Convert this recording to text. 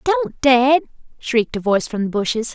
"Don't, Dad!" shrieked a voice from the bushes.